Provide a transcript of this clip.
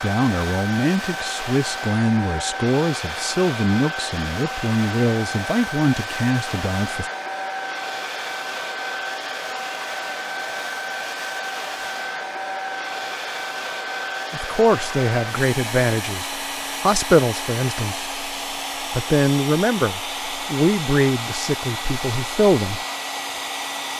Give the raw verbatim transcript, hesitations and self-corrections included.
Down a romantic Swiss glen where scores of sylvan nooks and rippling rills invite one to cast a dodge for Of course they have great advantages. Hospitals, for instance. But then remember, we breed the sickly people who fill them.